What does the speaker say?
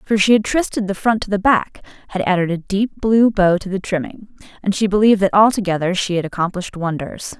for she had twisted the front to the back, had added a deep blue bow to the trimming, and she believed that altogether she had accomplished wonders.